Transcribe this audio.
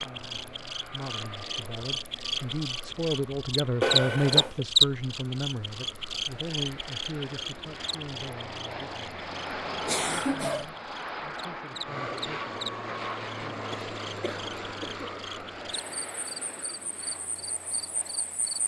modernized the ballad, indeed spoiled it altogether, so I've made up this version from the memory of it, with only a few just a touch here and there.